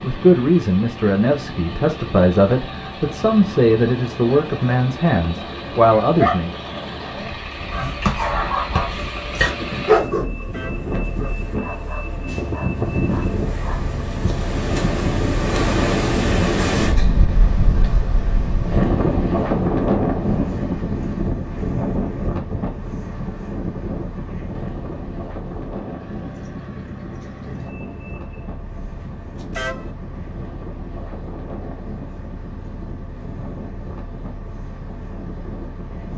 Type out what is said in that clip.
With good reason Mr. Anevsky testifies of it, that some say that it is the work of man's hands, while others make